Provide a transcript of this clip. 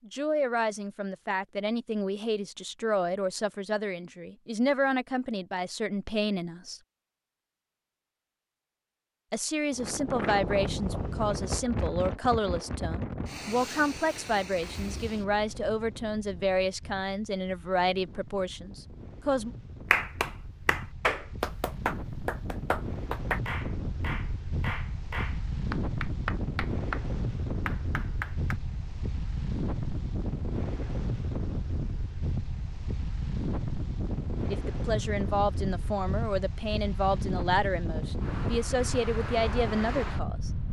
Joy arising from the fact that anything we hate is destroyed or suffers other injury is never unaccompanied by a certain pain in us. A series of simple vibrations will cause a simple or colorless tone, while complex vibrations giving rise to overtones of various kinds and in a variety of proportions cause pleasure involved in the former or the pain involved in the latter emotion be associated with the idea of another cause,